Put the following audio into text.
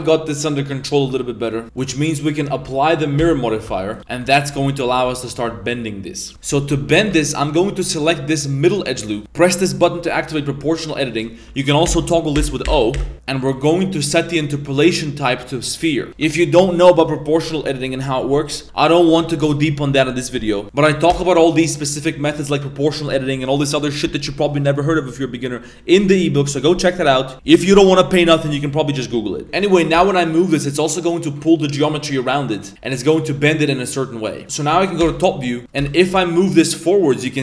got this under control a little bit better, which means we can apply the mirror modifier, and that's going to allow us to start bending this. So to bend this, I'm going to select this middle edge loop, press this button to activate proportional editing. You can also toggle this with O, and we're going to set the interpolation type to sphere. If you don't know about proportional editing and how it works, I don't want to go deep on that in this video, but I talk about all these specific methods like proportional editing and all this other shit that you probably never heard of if you're a beginner in the ebook, so go check that out. If you don't want to pay nothing, you can probably just Google it. Anyway, now when I move this, it's also going to pull the geometry around it, and it's going to bend it in a certain way. So now I can go to top view, and if I move this forwards, you can